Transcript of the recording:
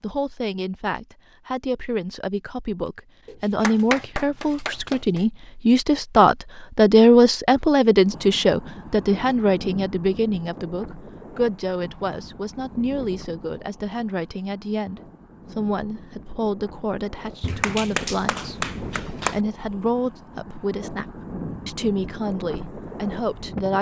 The whole thing, in fact, had the appearance of a copybook, and on a more careful scrutiny, Eustace thought that there was ample evidence to show that the handwriting at the beginning of the book, good though it was not nearly so good as the handwriting at the end. Someone had pulled the cord attached to one of the blinds, and it had rolled up with a snap. He looked to me kindly, and hoped that